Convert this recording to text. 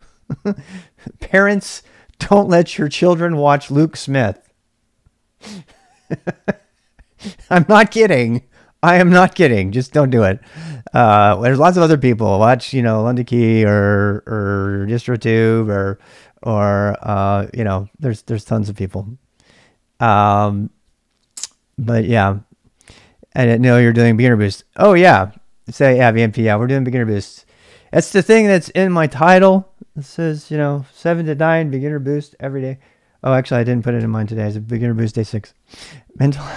Parents, don't let your children watch Luke Smith. I'm not kidding. I am not kidding. Just don't do it. There's lots of other people. Watch, London Key or DistroTube or there's tons of people. But yeah. I didn't know you're doing Beginner Boost. Oh yeah. Say VMP. Yeah, we're doing Beginner Boost. That's the thing that's in my title. It says, 7 to 9 Beginner Boost every day. Oh, actually, I didn't put it in mine today. It's a Beginner Boost day 6. Mental